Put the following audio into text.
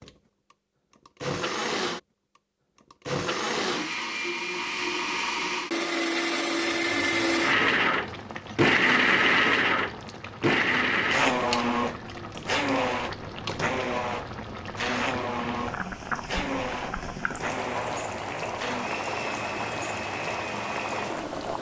(no speech)